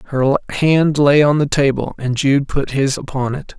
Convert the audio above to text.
Her hand lay on the table, and Jude put his upon it.